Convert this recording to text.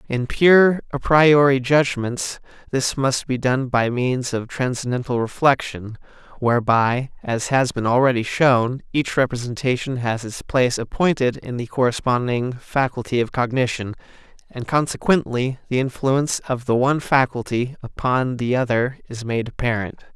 In pure a priori judgments, this must be done by means of transcendental reflection, whereby, as has been already shown, each representation has its place appointed in the corresponding faculty of cognition, and consequently the influence of the one faculty upon the other is made apparent.